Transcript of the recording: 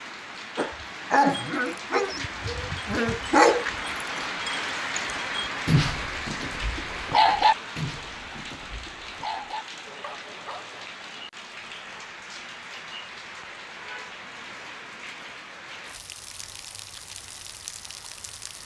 (no speech)